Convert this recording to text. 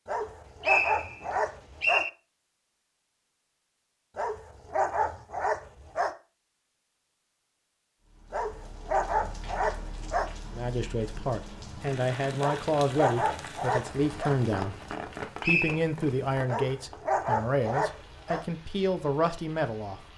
Magistrates Park, and I had my claws ready with its leaf turned down. Peeping in through the iron gates and rails, I can peel the rusty metal off,